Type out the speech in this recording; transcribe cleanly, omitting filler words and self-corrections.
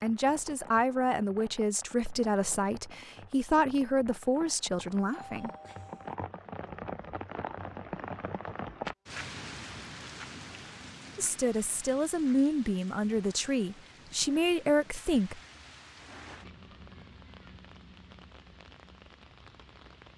and just as Ira and the witches drifted out of sight, he thought he heard the forest children laughing. She stood as still as a moonbeam under the tree. She made Eric think.